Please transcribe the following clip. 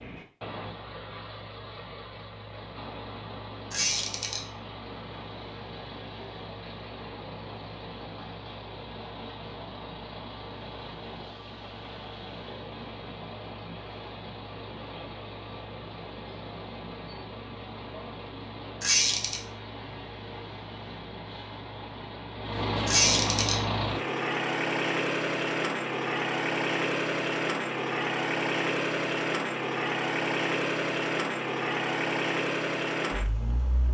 (no speech)